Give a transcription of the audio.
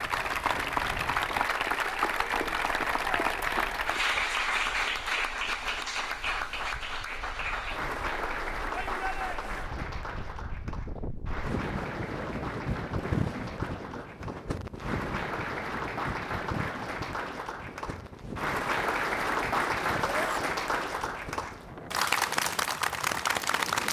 (no speech)